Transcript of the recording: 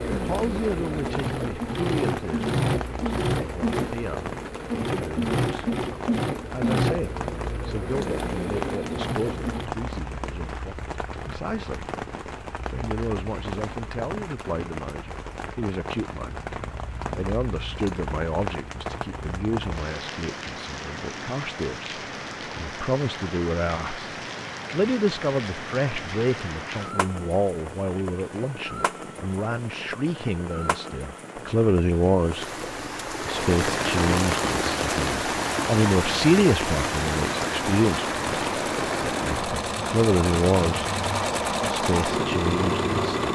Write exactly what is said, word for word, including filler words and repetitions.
Pauzierungen technique here. As I say, so build up and make that disposal easy. Precisely. And you know as much as I can tell you, replied the manager. He was a cute man, and he understood that my object was to keep the news of my escape concealed at Carstairs, and he promised to do what I asked. Liddy discovered the fresh break in the trunk room wall while we were at luncheon, and ran shrieking down the stair. Clever as he was, his face changed on a more serious part of the next experience. Clever as he was, his face changed.